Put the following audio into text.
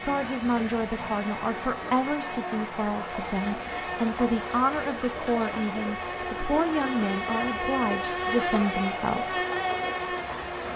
God did not enjoy the cardinal, are forever seeking quarrels with them, and for the honor of the poor even, the poor young men are obliged to defend themselves.